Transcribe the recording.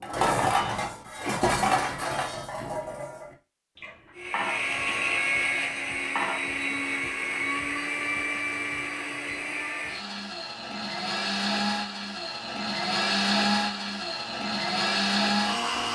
(no speech)